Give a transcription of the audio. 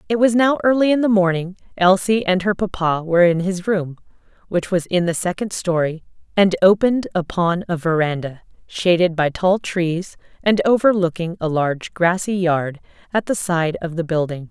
It was now early in the morning. Elsie and her papa were in his room, which was in the second story, and opened upon a veranda, shaded by tall trees and overlooking a large grassy yard at the side of the building.